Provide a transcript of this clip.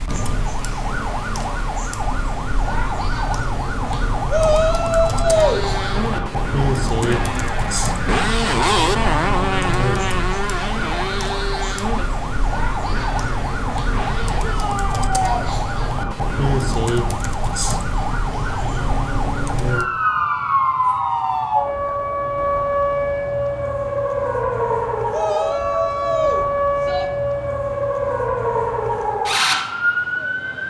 (no speech)